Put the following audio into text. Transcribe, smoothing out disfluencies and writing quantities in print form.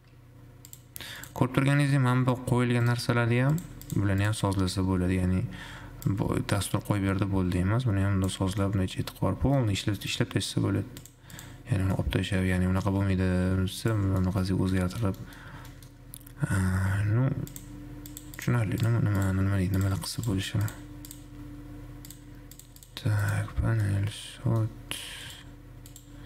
Ko'rib turganingizdek, men bu qo'yilgan narsalarni ham bularni ham sozlasa bo'ladi, ya'ni bu dastur qo'yib berdi bo'ldi emas, buni ham sozlab, buni yetib qolib, polni ishlab tashsa bo'ladi. Ya'ni uni olib tashlab, ya'ni unaqa bo'lmaydi desa, bunaqasiga o'zgartirib, tushunarli, nimalar qilsa bo'lishi. Tak, panel, sot.